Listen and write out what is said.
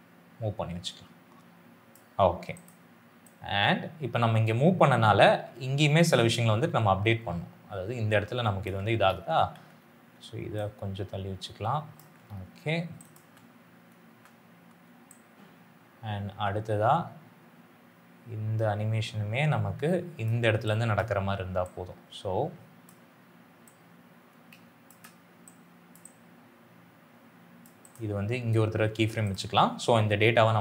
Move பண்ணி வச்சுக்கலாம். Okay. And இப்போ நம்ம இங்கே மூவ் பண்ணனால இங்கேயுமே சில விஷயங்களை வந்துட்டு நம்ம அப்டேட் பண்ணணும். அதாவது இந்த இடத்துல நமக்கு இது வந்து இதாகுதா, ஸோ இதை கொஞ்சம் தள்ளி வச்சுக்கலாம். ஓகே. அண்ட் அடுத்ததாக இந்த அனிமேஷனுமே நமக்கு இந்த இடத்துலேருந்து நடக்கிற மாதிரி இருந்தால் போதும். ஸோ இது வந்து இங்கே ஒரு தடவை கீ ஃப்ரேம் வச்சுக்கலாம். ஸோ இந்த டேட்டாவை